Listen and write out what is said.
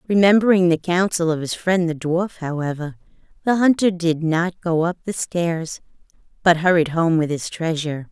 Remembering the counsel of his friend the dwarf, however, the hunter did not go up the stairs, but hurried home with his treasure.